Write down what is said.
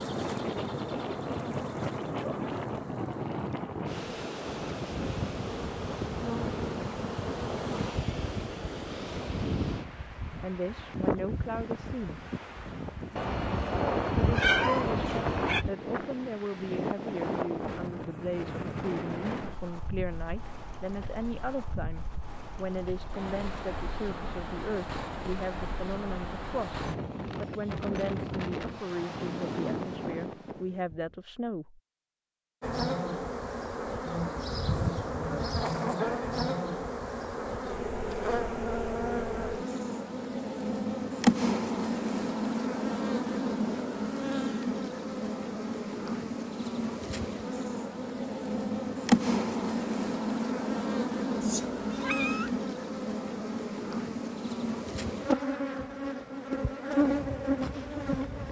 and this when no cloud is seen. It is a curious fact that often there will be a heavier dew under the blaze of a full moon on a clear night than at any other time. When it is condensed at the surface of the earth, we have the phenomenon of frost, but when condensed in the upper reaches of the atmosphere, we have that of snow.